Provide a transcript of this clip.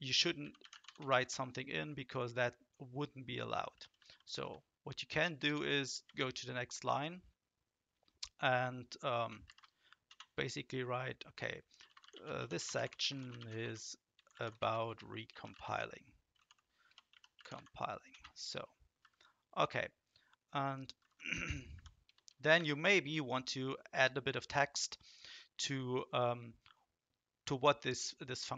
you shouldn't write something in because that wouldn't be allowed. So what you can do is go to the next line and basically write, okay, this section is about recompiling. So, okay, and then you maybe want to add a bit of text to what this function